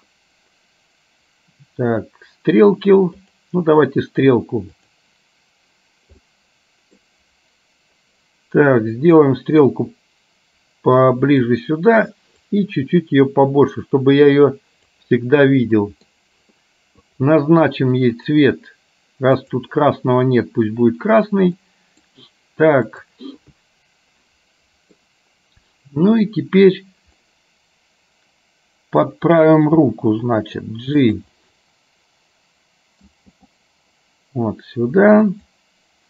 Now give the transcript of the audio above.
Так, стрелки. Ну, давайте стрелку. Так, сделаем стрелку поближе сюда и чуть-чуть ее побольше, чтобы я ее всегда видел. Назначим ей цвет. Раз тут красного нет, пусть будет красный. Так. Ну и теперь подправим руку, значит, G. Вот сюда.